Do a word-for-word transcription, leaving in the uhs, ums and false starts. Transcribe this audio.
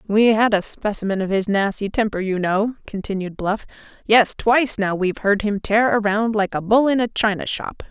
"We had a specimen of his nasty temper, you know," continued Bluff. "Yes, twice now we've heard him tear around like a bull in a china shop.